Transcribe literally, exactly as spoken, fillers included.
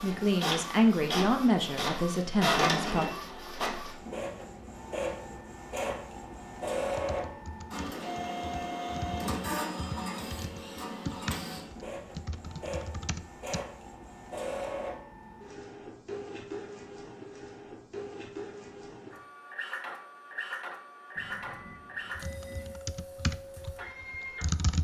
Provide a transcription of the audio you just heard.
McLean was angry beyond measure at this attempt on his part.